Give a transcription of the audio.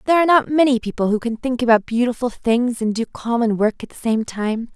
There are not many people who can think about beautiful things and do common work at the same time.